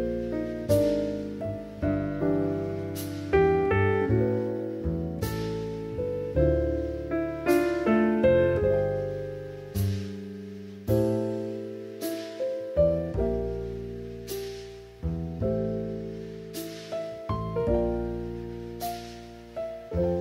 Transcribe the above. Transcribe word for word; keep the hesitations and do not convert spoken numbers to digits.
(no speech)